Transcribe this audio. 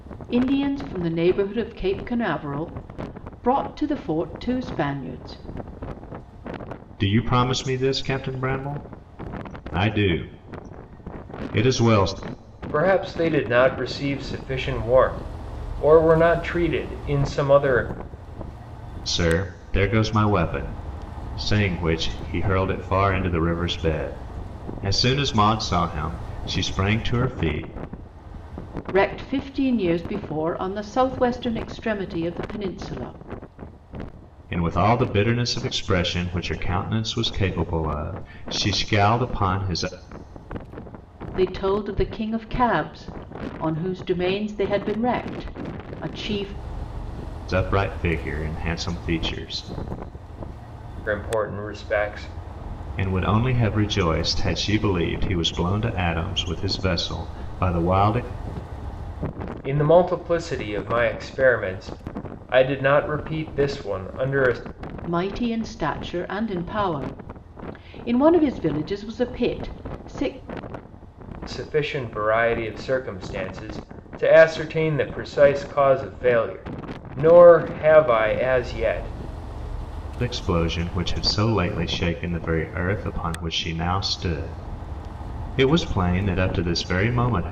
Indians from the neighborhood of Cape Canaveral brought to the fort 2 Spaniards. Do you promise me this, Captain Bramble? I do. It is well. Perhaps they did not receive sufficient warmth, or were not treated in some other... Sir, there goes my weapon, saying which he hurled it far into the river's bed. As soon as Maud saw him, she sprang to her feet. Wrecked 15 years before on the southwestern extremity of the peninsula. And with all the bitterness of expression which her countenance was capable of, she scowled upon his... They told of the King of Cabs, on whose domains they had been wrecked, a chief... upright figure and handsome features. For important respects. And would only have rejoiced had she believed he was blown to atoms with his vessel by the wild... In the multiplicity of my experiments, I did not repeat this one under a... Mighty in stature and in power. In one of his villages was a pit, sufficient variety of circumstances to ascertain the precise cause of failure, nor have I as yet... The explosion which had so lately shaken the very earth upon which she now stood. It was plain that up to this very moment